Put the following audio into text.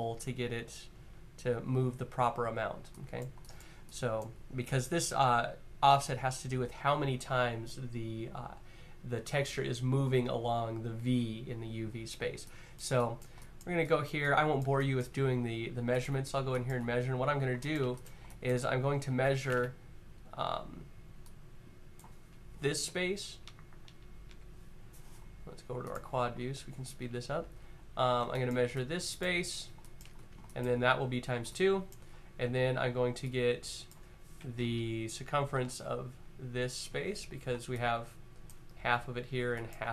to get it to move the proper amount. Okay, so because this offset has to do with how many times the texture is moving along the V in the UV space. So we're going to go here. I won't bore you with doing the measurements. I'll go in here and measure. And what I'm going to do is I'm going to measure this space. Let's go over to our quad view so we can speed this up. I'm going to measure this space, and then that will be times 2. And then I'm going to get the circumference of this space, because we have half of it here and half